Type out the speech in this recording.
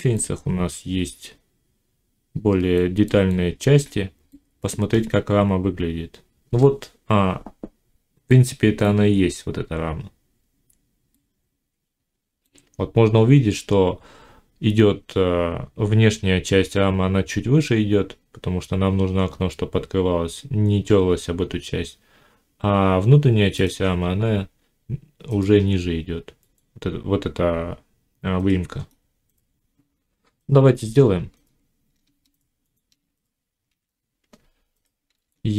В фенсах у нас есть более детальные части, посмотреть, как рама выглядит. Ну вот, в принципе, это она и есть, вот эта рама. Вот можно увидеть, что идет внешняя часть рамы, она чуть выше идет, потому что нам нужно окно, чтобы открывалось, не терлось об эту часть. А внутренняя часть рамы, она уже ниже идет. Вот эта выемка. Давайте сделаем.